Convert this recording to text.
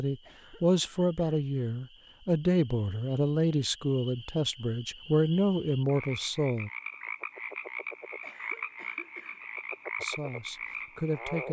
was for about a year a day boarder at a ladies' school in Testbridge, where no immortal soul sauce could have taken